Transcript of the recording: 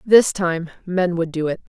This time, men would do it.